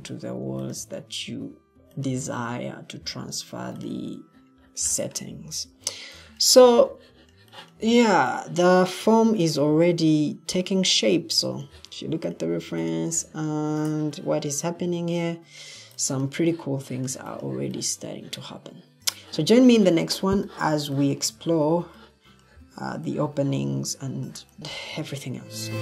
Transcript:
to the walls that you desire to transfer the settings. So yeah, the form is already taking shape. So if you look at the reference and what is happening here, some pretty cool things are already starting to happen. So join me in the next one as we explore the openings and everything else.